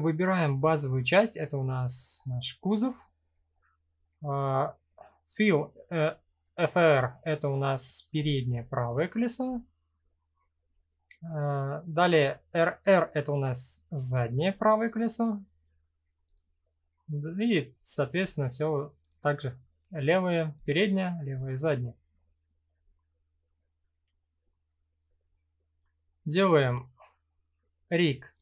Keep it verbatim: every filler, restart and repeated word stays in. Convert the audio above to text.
Выбираем базовую часть, это у нас наш кузов. Fill эф ар это у нас переднее правое колесо. Далее эр эр это у нас заднее правое колесо. И, соответственно, все также левое переднее, левое заднее. Делаем риг